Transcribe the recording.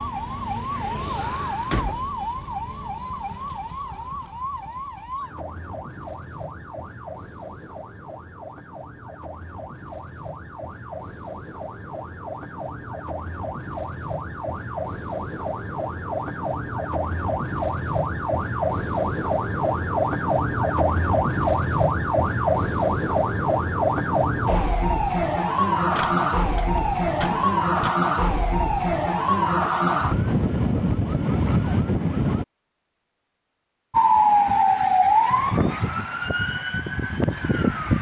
(no speech)